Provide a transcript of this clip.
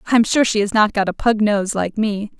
I'm sure she has not got a pug nose like me.